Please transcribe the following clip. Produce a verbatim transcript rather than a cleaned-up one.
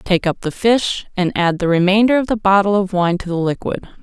Take up the fish and add the remainder of the bottle of wine to the liquid.